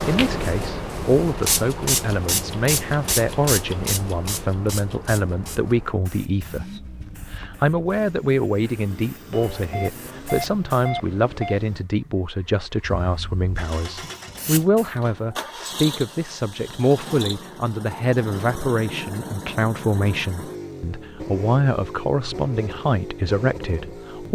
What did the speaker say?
In this case, all of the so-called elements may have their origin in one fundamental element that we call the ether. I'm aware that we're wading in deep water here, but sometimes we love to get into deep water just to try our swimming powers. We will, however, speak of this subject more fully under the head of evaporation and cloud formation. A wire of corresponding height is erected,